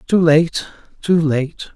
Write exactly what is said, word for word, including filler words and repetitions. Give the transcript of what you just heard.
Too late, too late.